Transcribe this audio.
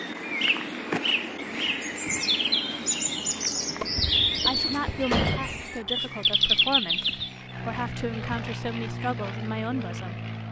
I should not feel my task so difficult of performance, or have to encounter so many struggles in my own bosom.